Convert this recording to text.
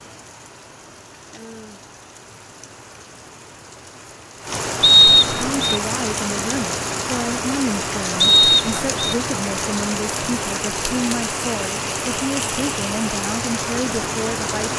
To rise in the room, for an eminent girl, and such wickedness among this people that soon my soul, if he is taken and bound and carried before the high